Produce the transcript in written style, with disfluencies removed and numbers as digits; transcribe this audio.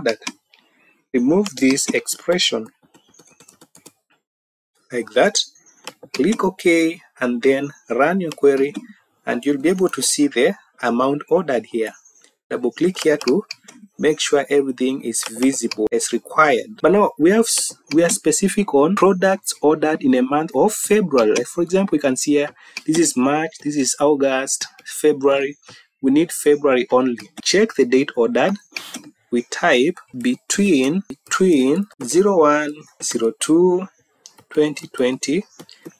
that remove this expression like that, click OK, and then run your query, and you'll be able to see the amount ordered here. Double click here to make sure everything is visible as required. But now we are specific on products ordered in a month of February. Like for example, you can see here, this is March, this is August, February. We need February only. Check the date ordered. We type between 01/02/2020